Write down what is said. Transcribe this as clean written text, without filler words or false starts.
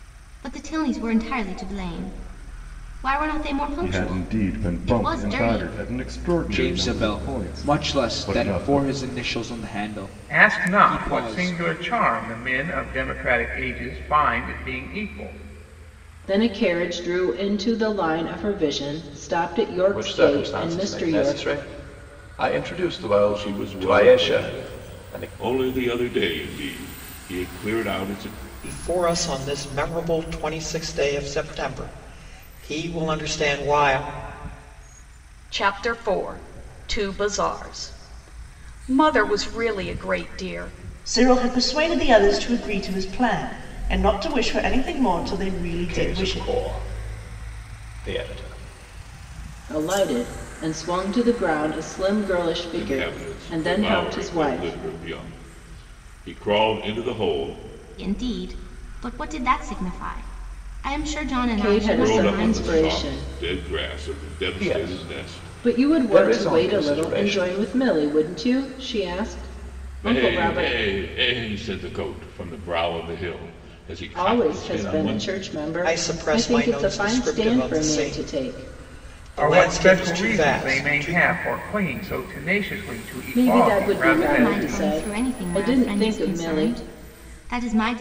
But the Tilneys were entirely to blame. Why were not they more punctual? He had indeed been bumped and battered at an extraordinary James Zabel, much less that it bore his initials on the handle. Ask not what singular charm the men of democratic ages find in being equal. Then a carriage drew into the line of her vision, stopped at York's gate, and Mr. York... I introduced the while she was to Ayesha. And only the other day, indeed, he had cleared out its... Before us on this memorable 26th day of September, he will understand why. Chapter 4. 2 Bazaars. Mother was really a great dear. Cyril had persuaded the others to agree to his plan, and not to wish for anything more until they really did wish it. The editor. Alighted and swung to the ground a slim girlish figure, and then helped his wife. He crawled into the hole. Indeed, but what did that signify? I am sure John and Kate had some inspiration. Dead grass of the devastated nest. But you would want to wait a little and join with Millie, wouldn't you? She asked. Uncle Robert. Hey, said the goat from the brow of the hill. As he always has been a church member. I think it's a fine stand for a man to take. Or what special reasons they may have for clinging so tenaciously to equality. Maybe that would be what I said. I didn't think of Millie. That is my